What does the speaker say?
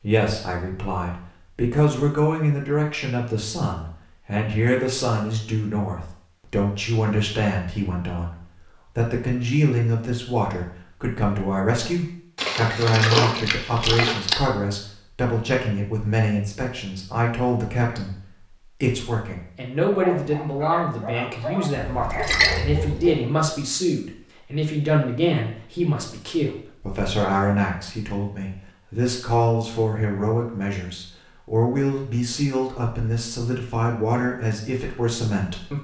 "Yes," I replied, "because we're going in the direction of the sun, and here the sun is due north." "Don't you understand," he went on, "that the congealing of this water could come to our rescue?" After I monitored the operation's progress, double-checking it with many inspections, I told the captain, "It's working." And nobody that didn't belong to the band could use that mark. And if he did, he must be sued. And if he'd done it again, he must be killed. "Professor Aronnax," he told me, "this calls for heroic measures, or we'll be sealed up in this solidified water as if it were cement."